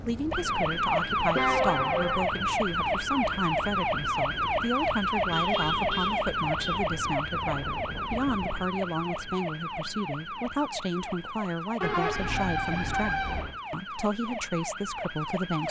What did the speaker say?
Leaving his critter to occupy the stall where Broken Shoe had for some time fretted himself, the old hunter glided off upon the footmarch of the dismounted rider. Beyond, the party along with Spangler had proceeded, without staying to inquire why the horse had shied from his track, till he had traced this cripple to the banks